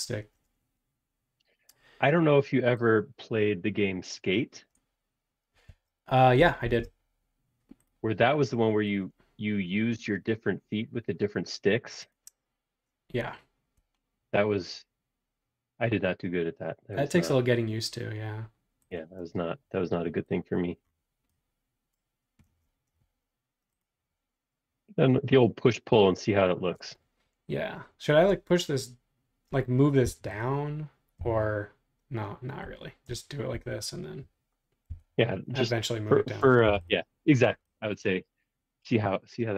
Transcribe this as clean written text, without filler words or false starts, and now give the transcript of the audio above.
stick. I don't know if you ever played the game Skate. Yeah, I did. Where that was the one where you used your different feet with the different sticks. Yeah. I did not do good at that. That takes a little getting used to, yeah. Yeah, that was not a good thing for me. And the old push-pull and see how it looks. Yeah. Should I like push this, like move this down, or no, not really. Just do it like this and then just eventually move it down. Yeah, exactly. I would say see how